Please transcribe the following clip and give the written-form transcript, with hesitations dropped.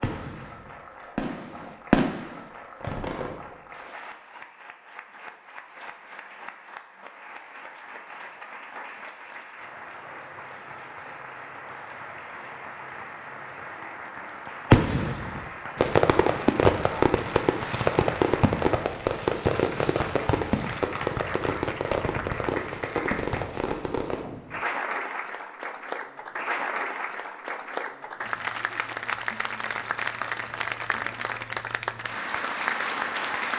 (no speech)